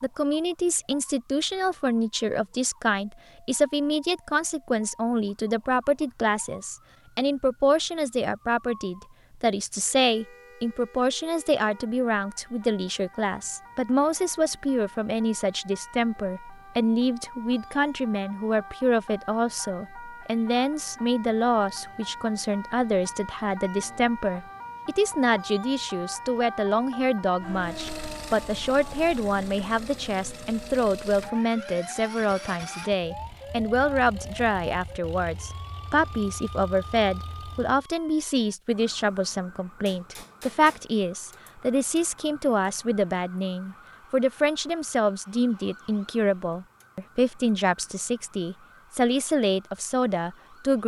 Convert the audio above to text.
The community's institutional furniture of this kind is of immediate consequence only to the propertied classes, and in proportion as they are propertied, that is to say, in proportion as they are to be ranked with the leisure class. But Moses was pure from any such distemper, and lived with countrymen who were pure of it also, and thence made the laws which concerned others that had the distemper. It is not judicious to wet a long-haired dog much, but a short-haired one may have the chest and throat well fomented several times a day, and well rubbed dry afterwards. Puppies, if overfed, will often be seized with this troublesome complaint. The fact is, the disease came to us with a bad name, for the French themselves deemed it incurable. 15 drops to 60, salicylate of soda, 2